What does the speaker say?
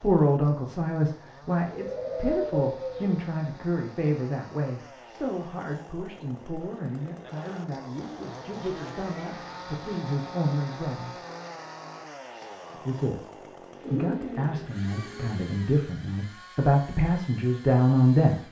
Poor old Uncle Silas. Why, it's pitiful, Jim trying to curry favor that way. So hard pushed and poor, and yet hiring that ruthless Jupiter Dunlap to please his ornery brother. He got to asking, kind of indifferent like, about the passengers down on deck.